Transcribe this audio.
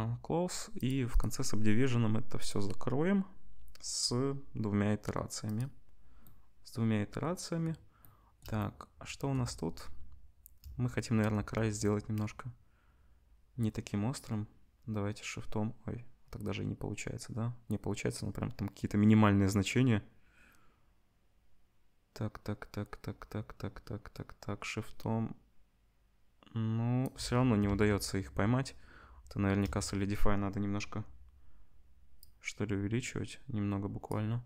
close, и в конце subdivision это все закроем с двумя итерациями. Так, а что у нас тут? Мы хотим, наверное, край сделать немножко не таким острым. Давайте шифтом. Ой, так даже и не получается, да? Не получается, но прям там какие-то минимальные значения. Так, шифтом. Ну, все равно не удается их поймать. Это наверняка Solidify надо немножко, что ли, увеличивать. Немного буквально.